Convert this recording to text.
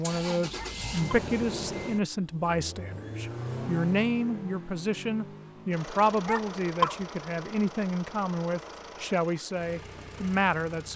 One of those ubiquitous innocent bystanders. Your name, your position, the improbability that you could have anything in common with, shall we say, the matter that's